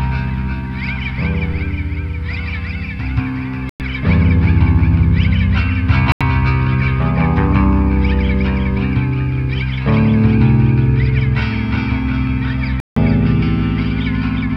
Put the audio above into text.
(no speech)